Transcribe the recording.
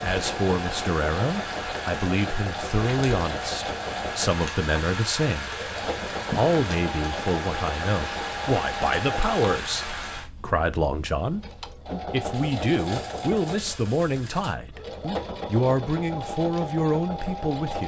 As for Mr. Arrow, I believe him thoroughly honest. Some of the men are the same. All may be, for what I know." "Why, by the powers!" cried Long John. "If we do, we'll miss the morning tide." "You are bringing 4 of your own people with you?"